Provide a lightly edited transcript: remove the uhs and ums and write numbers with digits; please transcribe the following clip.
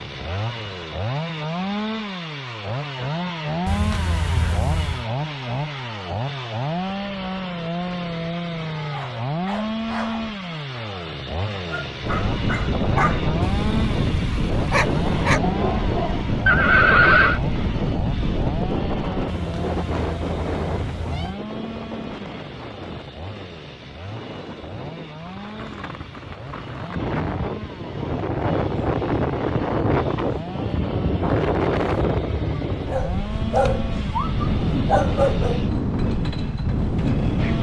(no speech)